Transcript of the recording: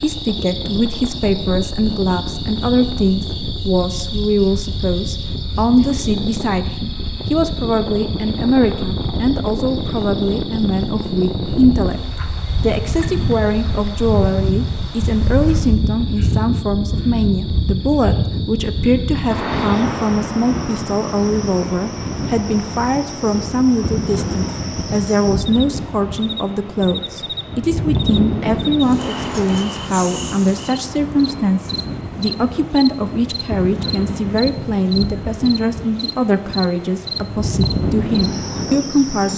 His ticket, with his papers and gloves and other things, was, we will suppose, on the seat beside him. He was probably an American, and also probably a man of weak intellect. The excessive wearing of jewelry is an early symptom in some forms of mania. The bullet, which appeared to have come from a small pistol or revolver, had been fired from some little distance, as there was no scorching of the clothes. It is within everyone's experience how, under such circumstances, the occupant of each carriage can see very plainly the passengers in the other carriages opposite to him. Few compartments